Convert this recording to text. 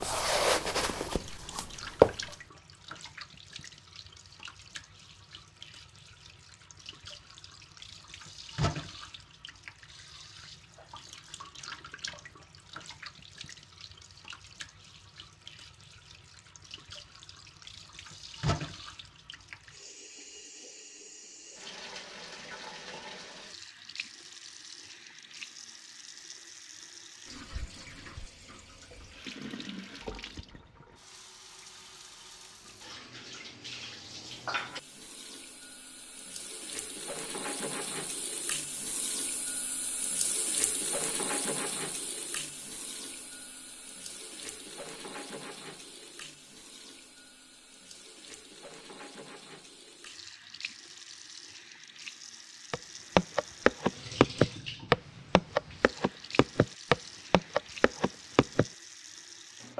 (no speech)